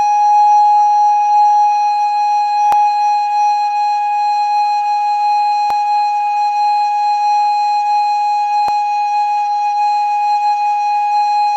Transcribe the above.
(no speech)